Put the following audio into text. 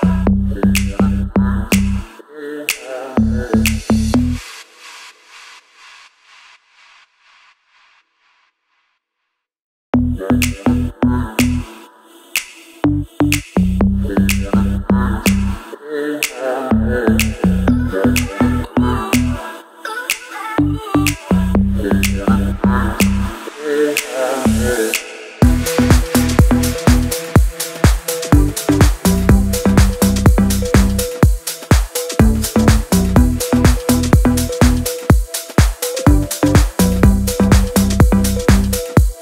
(no speech)